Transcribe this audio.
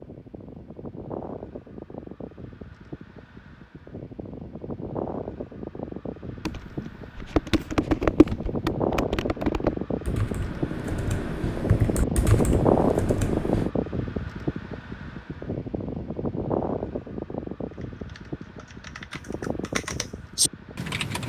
(no speech)